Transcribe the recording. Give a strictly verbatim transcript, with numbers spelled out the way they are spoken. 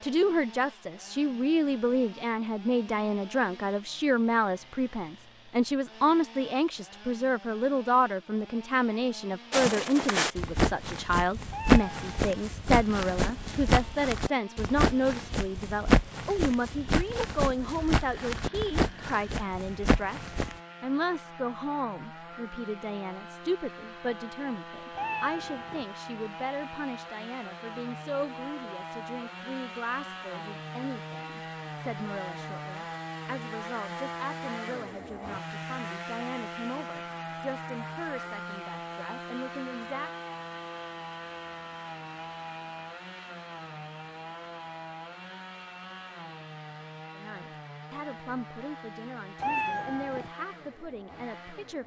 To do her justice, she really believed Anne had made Diana drunk out of sheer malice prepense, and she was honestly anxious to preserve her little daughter from the contamination of further intimacy with such a child. "Messy things," said Marilla, whose aesthetic sense was not noticeably developed. "Oh, you mustn't dream of going home without your tea," cried Anne in distress. "I must go home," repeated Diana, stupidly but determinedly. I should think she would better punish Diana for being so greedy as to drink three glassfuls of anything, said Marilla shortly. As a result, just after Marilla had driven off to Carmody, Diana came over, dressed in her second best dress and looking exactly the night. I had a plum pudding for dinner on Tuesday, and there was half the pudding and a pitcher